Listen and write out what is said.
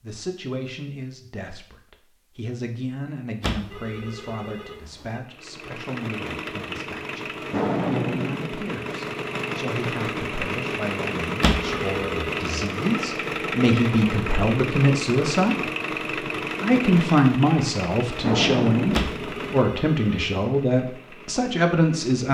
The situation is desperate. He has again and again prayed his father to dispatch a special movement of dispatch. None appears. Shall he have to perish by old age or disease? May he be compelled to commit suicide? I confine myself to showing, or attempting to show, that such evidence is